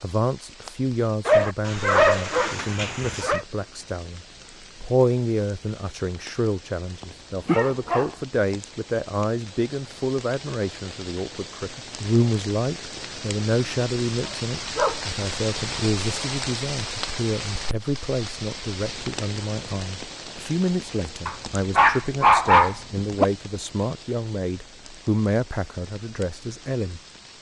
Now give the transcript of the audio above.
Advanced a few yards from the band on the right was a magnificent black stallion, pawing the earth and uttering shrill challenges. They'll follow the colt for days, with their eyes big and full of admiration for the awkward cricket. The room was light, there were no shadowy nooks in it, but I felt an irresistible desire to peer in every place not directly under my eye. A few minutes later, I was tripping upstairs in the wake of a smart young maid whom Mayor Packard had addressed as Ellen.